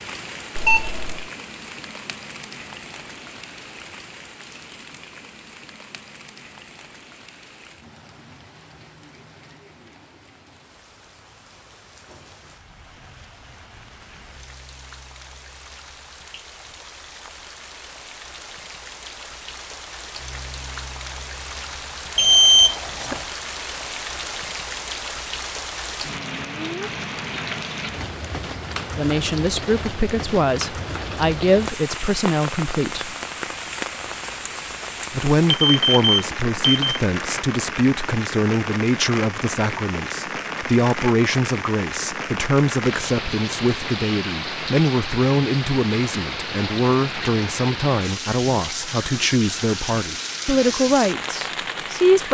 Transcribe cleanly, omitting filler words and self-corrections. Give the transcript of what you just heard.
Explanation this group of pickets was, I give its personnel complete. But when the reformers proceeded thence to dispute concerning the nature of the sacraments, the operations of grace, the terms of acceptance with the deity, men were thrown into amazement and were, during some time, at a loss how to choose their party. Political rights. Seized